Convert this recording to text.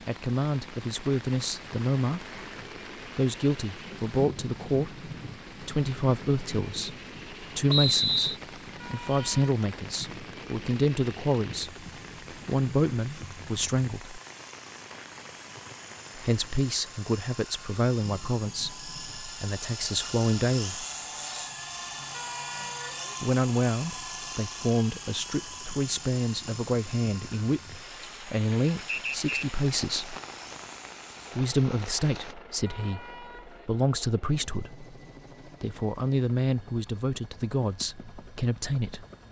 at command of his worthiness the Nomarch, those guilty were brought to the court, 25 earth tillers, 2 masons, and 5 sandal makers were condemned to the quarries. 1 boatman was strangled. Hence peace and good habits prevail in my province, and the taxes flowing daily. When unwound, they formed a strip 3 spans of a great hand in width, and in length 60 paces. Wisdom of the state, said he, belongs to the priesthood. Therefore only the man who is devoted to the gods can obtain it.